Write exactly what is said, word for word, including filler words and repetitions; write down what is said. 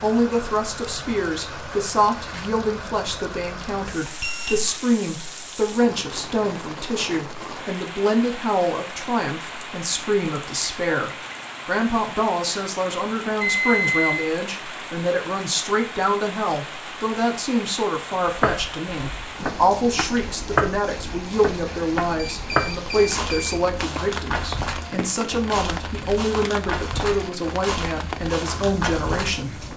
Only the thrust of spears, the soft, yielding flesh that they encountered, the scream, the wrench of stone from tissue, and the blended howl of triumph and scream of despair. Grandpop Dawes says there's underground springs round the edge, and that it runs straight down to hell, though that seems sort of far-fetched to me. Awful shrieks the fanatics were yielding up their lives in the place of their selected victims. In such a moment he only remembered that Toto was a white man and of his own generation.